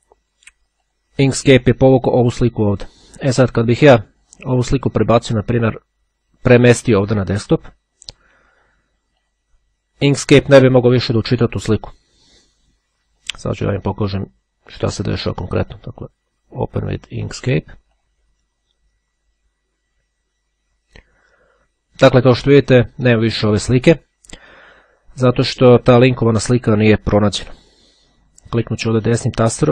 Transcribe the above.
Inkscape je povukao ovu sliku ovdje. Sad kad bih ja ovu sliku prebacio, na primjer, premestio ovdje na desktop, Inkscape ne bi mogao više da učita tu sliku. Sad ću vam pokažem šta se dešava konkretno. Dakle, open with Inkscape. Dakle, kao što vidite, nema više ove slike, zato što ta linkovana slika nije pronađena. Kliknut ću ovdje desnim tasterom